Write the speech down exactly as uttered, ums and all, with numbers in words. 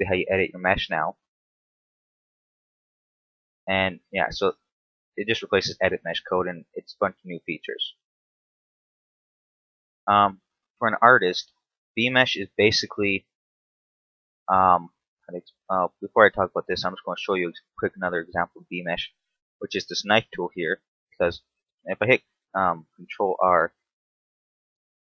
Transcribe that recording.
basically how you edit your mesh now. And yeah, so it just replaces edit mesh code, and it's a bunch of new features. Um, for an artist, vMesh is basically um, uh, before I talk about this, I'm just going to show you a quick another example of vMesh, which is this knife tool here. Because if I hit um, Control R,